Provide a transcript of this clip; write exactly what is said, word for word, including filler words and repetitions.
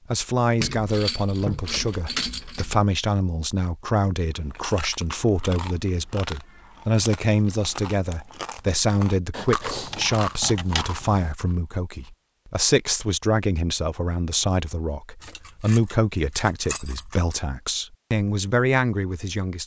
As flies gather upon a lump of sugar, the famished animals now crowded and crushed and fought over the deer's body, and as they came thus together, there sounded the quick, sharp signal to fire from Mukoki. A sixth was dragging himself around the side of the rock, and Mukoki attacked it with his belt axe. King was very angry with his youngest